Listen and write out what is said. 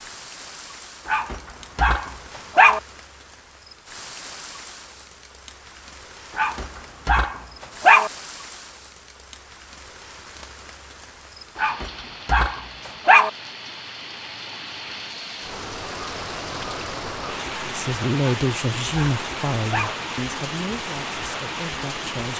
This is a load of Georgina Farley. Please have no doubt to step on that chairs